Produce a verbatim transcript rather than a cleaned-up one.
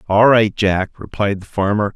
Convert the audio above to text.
"All right, Jack," replied the farmer,